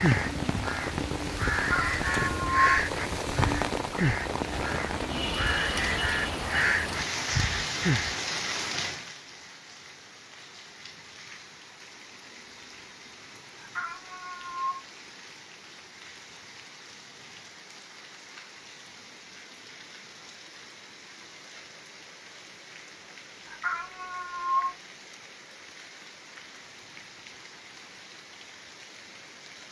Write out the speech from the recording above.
(no speech)